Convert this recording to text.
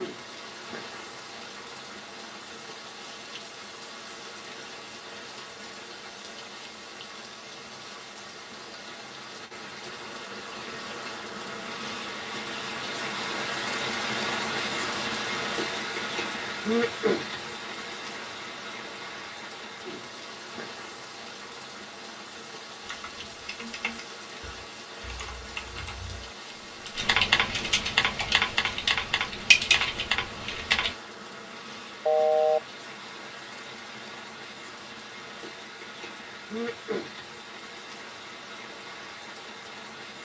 (no speech)